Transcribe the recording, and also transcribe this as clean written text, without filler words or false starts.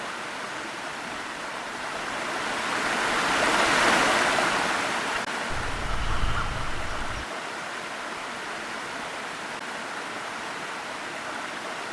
(no speech)